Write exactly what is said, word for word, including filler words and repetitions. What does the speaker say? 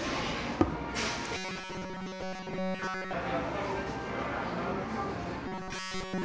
(no speech)